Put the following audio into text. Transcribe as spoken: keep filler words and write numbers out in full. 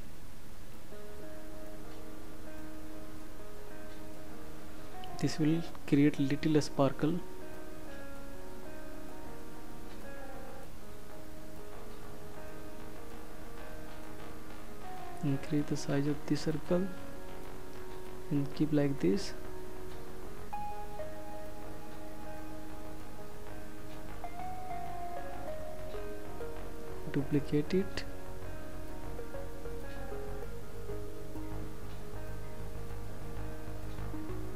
This will create little sparkle. Increase the size of the circle and keep like this. Duplicate it.